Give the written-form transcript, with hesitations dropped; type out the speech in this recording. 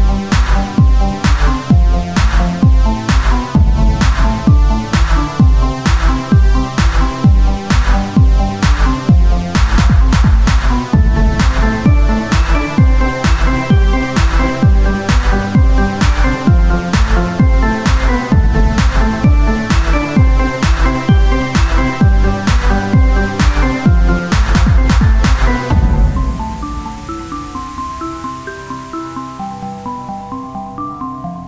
(no speech)